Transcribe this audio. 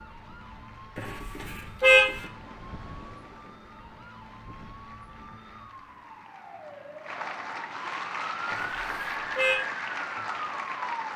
(no speech)